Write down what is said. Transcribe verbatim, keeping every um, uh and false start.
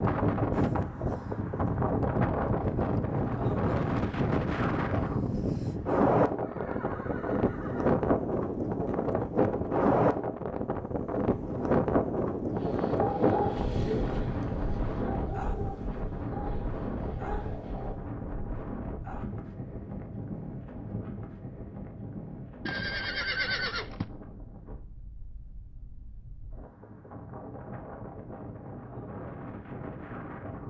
(no speech)